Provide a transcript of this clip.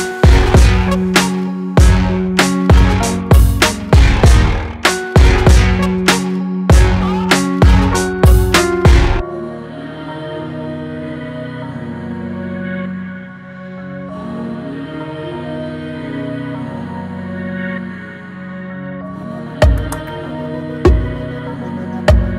(no speech)